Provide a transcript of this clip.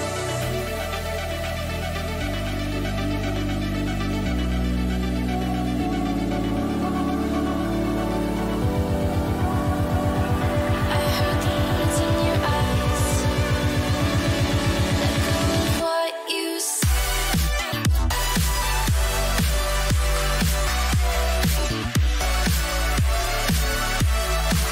(no speech)